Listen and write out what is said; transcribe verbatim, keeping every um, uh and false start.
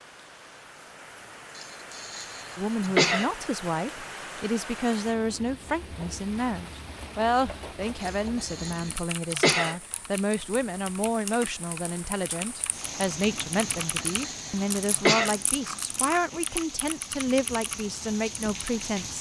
The woman who is not his wife, it is because there is no frankness in marriage. Well, thank heaven, said the man pulling at his cigar, that most women are more emotional than intelligent, as nature meant them to be, and into this world like beasts. Why aren't we content to live like beasts and make no pretense?